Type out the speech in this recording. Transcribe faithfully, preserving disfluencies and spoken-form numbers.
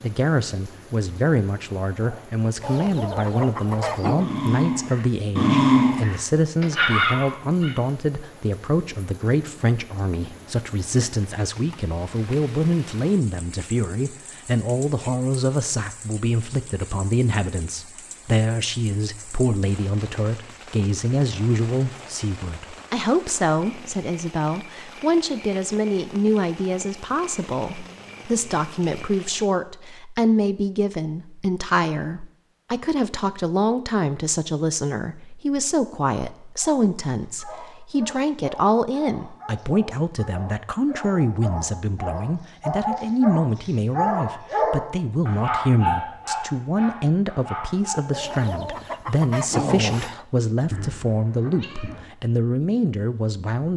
The garrison was very much larger and was commanded by one of the most beloved knights of the age, and the citizens beheld undaunted the approach of the great French army. Such resistance as we can offer will but inflame them to fury, and all the horrors of a sack will be inflicted upon the inhabitants. There she is, poor lady on the turret, gazing as usual seaward. I hope so, said Isabel. One should get as many new ideas as possible. This document proves short and may be given entire. I could have talked a long time to such a listener. He was so quiet, so intense. He drank it all in. I point out to them that contrary winds have been blowing, and that at any moment he may arrive. But they will not hear me. To one end of a piece of the strand, then sufficient was left to form the loop, and the remainder was bound